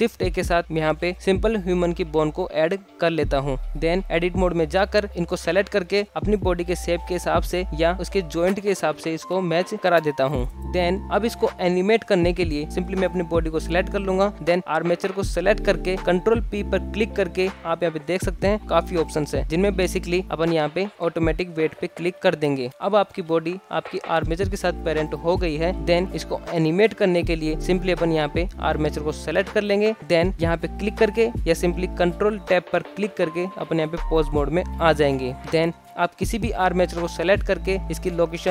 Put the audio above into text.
Shift A के साथ यहाँ पे सिंपल ह्यूमन की बोन को ऐड कर लेता हूँ। देन एडिट मोड में जाकर इनको सेलेक्ट करके अपनी बॉडी के शेप के हिसाब से या उसके जॉइंट के हिसाब से इसको मैच करा देता हूँ। देन अब इसको एनिमेट करने के लिए सिंपली मैं अपनी बॉडी को सिलेक्ट कर लूंगा। देन आर्मेचर को सिलेक्ट करके Ctrl P पर क्लिक करके आप यहाँ पे देख सकते हैं काफी ऑप्शंस है, जिनमें बेसिकली अपन यहाँ पे ऑटोमेटिक वेट पे क्लिक कर देंगे। अब आपकी बॉडी आपकी आर्मेचर के साथ पेरेंट हो गई है। देन इसको एनिमेट करने के लिए सिंपली अपन यहाँ पे आर्मेचर को सेलेक्ट कर लेंगे। देन यहाँ पे क्लिक करके या सिंपली कंट्रोल टैब पर क्लिक करके अपन यहाँ पे पॉज मोड में आ जाएंगे। देन आप किसी भी आर्मेचर को सेलेक्ट करके इसकी लोकेशन